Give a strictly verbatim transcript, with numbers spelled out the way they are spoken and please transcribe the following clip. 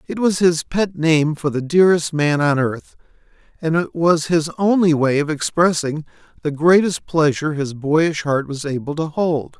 It was his pet name for the dearest man on earth, and it was his only way of expressing the greatest pleasure his boyish heart was able to hold.